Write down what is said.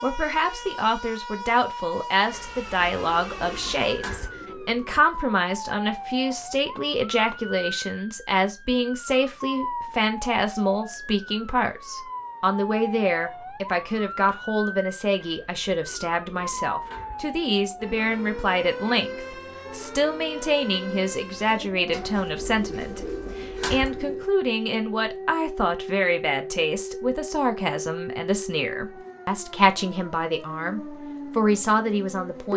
Or perhaps the authors were doubtful as to the dialogue of shaves, and compromised on a few stately ejaculations as being safely phantasmal speaking parts. On the way there, if I could have got hold of an assegai, I should have stabbed myself. To these the Baron replied at length, still maintaining his exaggerated tone of sentiment, and concluding in what I thought very bad taste with a sarcasm and a sneer. Catching him by the arm, for he saw that he was on the point